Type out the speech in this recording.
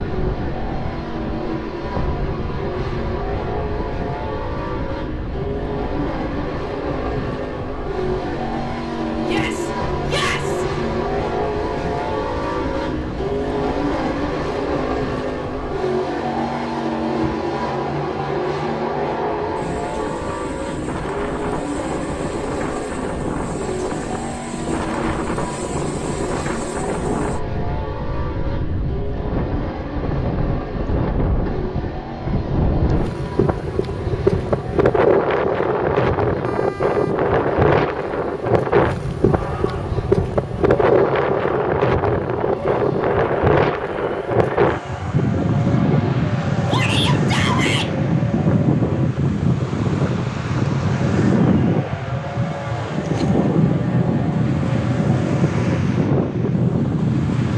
(no speech)